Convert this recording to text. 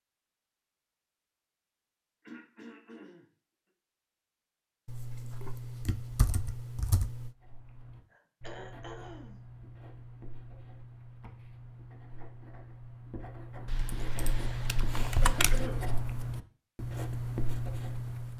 (no speech)